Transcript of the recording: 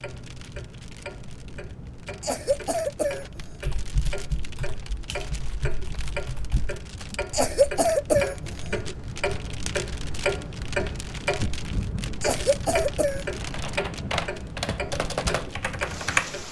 (no speech)